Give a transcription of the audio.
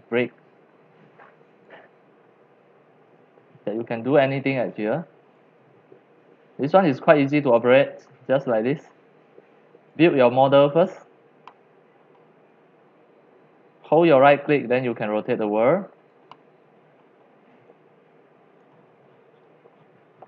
break. Okay, you can do anything at here. This one is quite easy to operate, just like this. Build your model first. Hold your right click, then you can rotate the world.